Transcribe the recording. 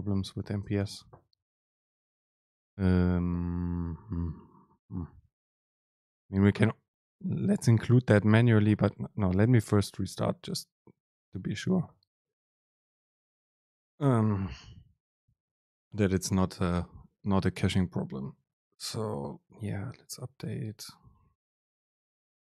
problems with MPS. I mean, we can, let's include that manually, but no, let me first restart just to be sure that it's not a caching problem. So yeah, let's update.